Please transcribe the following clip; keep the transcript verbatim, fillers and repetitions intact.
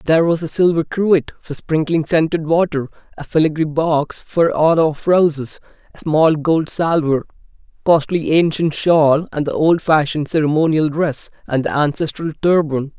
There was a silver cruet for sprinkling scented water, a filigree box for otto of roses, a small gold salver, costly ancient shawl, and the old-fashioned ceremonial dress and the ancestral turban.